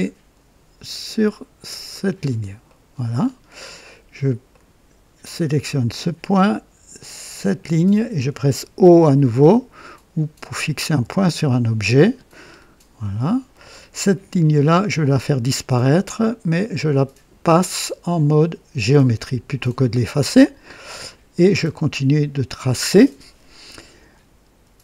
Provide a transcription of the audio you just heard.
sur cette ligne. Voilà. Je sélectionne ce point, cette ligne, et je presse O à nouveau, ou pour fixer un point sur un objet. Voilà. Cette ligne-là, je vais la faire disparaître, mais je la passe en mode géométrie plutôt que de l'effacer. Et je continue de tracer.